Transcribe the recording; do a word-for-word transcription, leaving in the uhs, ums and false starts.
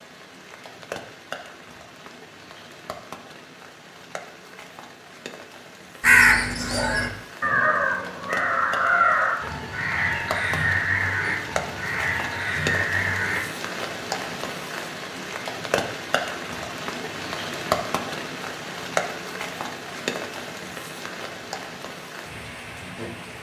(no speech)